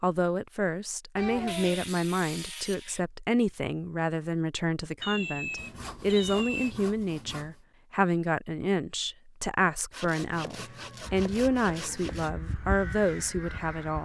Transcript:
although at first I may have made up my mind to accept anything rather than return to the convent. It is only in human nature, having got an inch, to ask for an ell. And you and I, sweet love, are of those who would have it all.